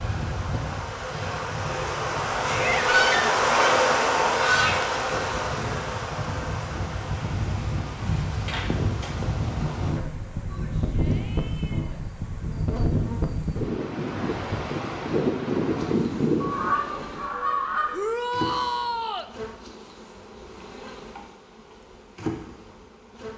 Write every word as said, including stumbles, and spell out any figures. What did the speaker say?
(no speech)